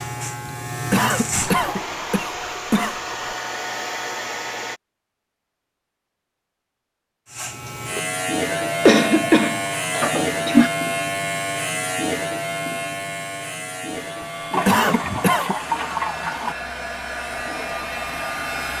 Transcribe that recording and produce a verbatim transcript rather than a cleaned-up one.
(no speech)